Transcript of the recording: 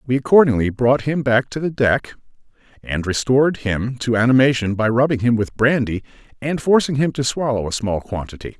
We accordingly brought him back to the deck and restored him to animation by rubbing him with brandy and forcing him to swallow a small quantity.